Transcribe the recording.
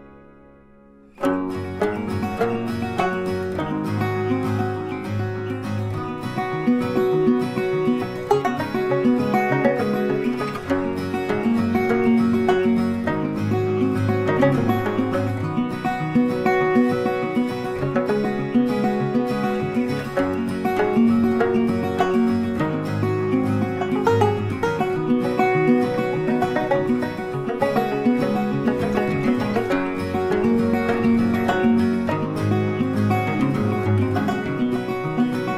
(no speech)